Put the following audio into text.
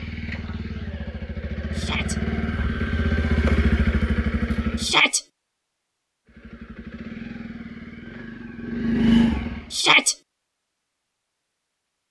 Shit! Shit! Shit!